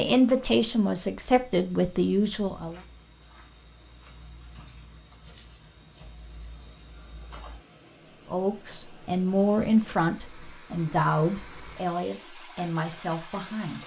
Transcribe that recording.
the invitation was accepted with the usual alacrity oaks and more in front and dowd elliott and myself behind.